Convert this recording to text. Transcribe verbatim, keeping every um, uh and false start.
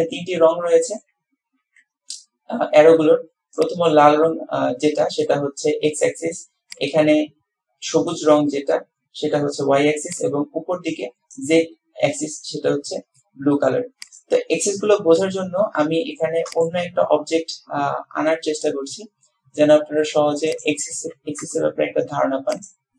তিনটি রং রয়েছে অ্যারোগুলোর। প্রথম লাল রং যেটা সেটা হচ্ছে এক্স অ্যাক্সিস, এখানে সবুজ রং যেটা সেটা হচ্ছে ওয়াই অ্যাক্সিস এবং উপর দিকে জেড অ্যাক্সিস সেটা হচ্ছে ব্লু কালার। তো অ্যাক্সিস গুলো বোঝার জন্য আমি এখানে অন্য একটা অবজেক্ট আনার চেষ্টা করছি যেন আপনারা সহজে অ্যাক্সিস অ্যাক্সিসের ব্যাপারে একটা ধারণা পান।